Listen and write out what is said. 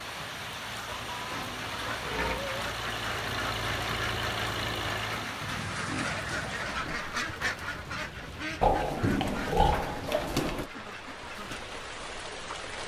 (no speech)